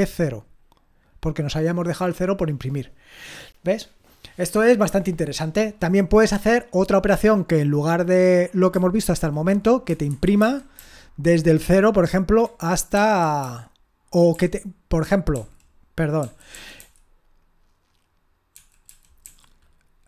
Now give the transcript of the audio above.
es 0, porque nos habíamos dejado el 0 por imprimir. ¿Ves? Esto es bastante interesante. También puedes hacer otra operación que en lugar de lo que hemos visto hasta el momento, que te imprima desde el 0, por ejemplo, hasta... O que te... Por ejemplo, perdón.